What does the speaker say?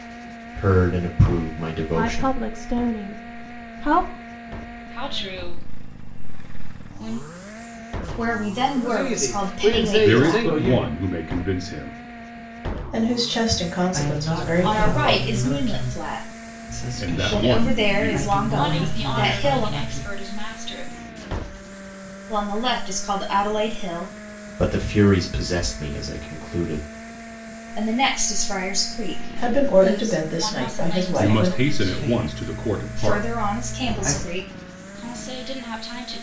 heard and approved my devotion. My public stoning. How true. Where we then work is called pitting. There is but one who may convince him. And whose chest in consequence was very on our right is Moonlit Flat. And that one over there is Long Gully. That hill an expert is master. Well, on the left is called Adelaide Hill. But the Furies possessed me as I concluded. And the next is Friars Creek. Had been ordered to bed this night by his wife. We must hasten at once to the Court of Park. Further on is Campbell's Creek. I'll say I didn't have time to